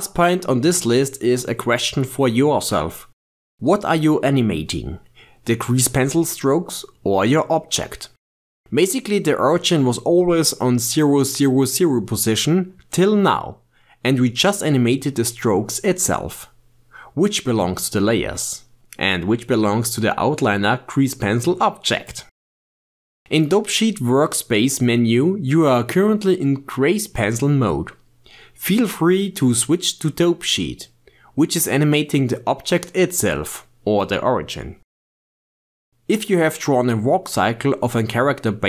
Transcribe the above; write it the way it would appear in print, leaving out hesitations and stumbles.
Last point on this list is a question for yourself. What are you animating? The grease pencil strokes or your object? Basically the origin was always on 0, 0, 0 position till now, and we just animated the strokes itself. Which belongs to the layers, and which belongs to the outliner grease pencil object. In Dopesheet workspace menu you are currently in grease pencil mode. Feel free to switch to Dopesheet, which is animating the object itself, or the origin. If you have drawn a walk cycle of a character